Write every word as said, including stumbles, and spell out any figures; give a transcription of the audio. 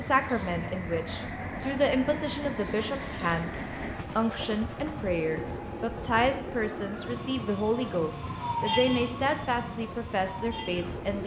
Sacrament in which, through the imposition of the bishop's hands, unction, and prayer, baptized persons receive the Holy Ghost, that they may steadfastly profess their faith and